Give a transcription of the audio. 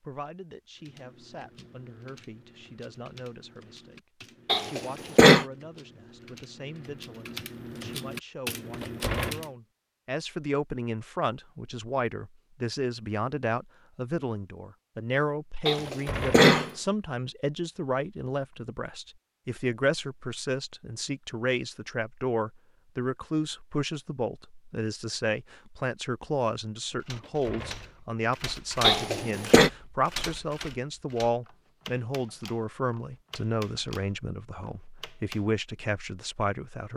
Provided that she have sat under her feet, she does not notice her mistake. She watches over another's nest with the same vigilance that she might show in watching over her own. As for the opening in front, which is wider, this is, beyond a doubt, a victualling door. The narrow, pale green victual sometimes edges the right and left of the breast. If the aggressor persist and seek to raise the trap door, the recluse pushes the bolt, that is to say, plants her claws into certain holes on the opposite sides of the hinge, props herself against the wall, and holds the door firmly. To know this arrangement of the home, if you wish to capture the spider without her